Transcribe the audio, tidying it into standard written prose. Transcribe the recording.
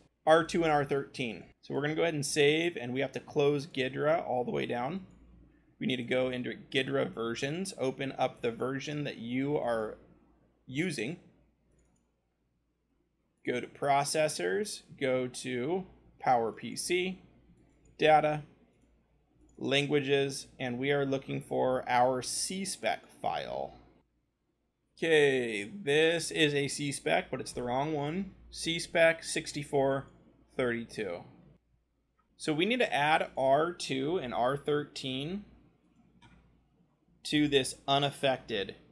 R2 and R13. So we're going to go ahead and save, and we have to close Ghidra all the way down. We need to go into Ghidra versions, open up the version that you are using. Go to processors, go to PowerPC, data, languages, and we are looking for our CSpec file. Okay, this is a CSpec, but it's the wrong one. CSpec 6432. So we need to add R2 and R13 to this unaffected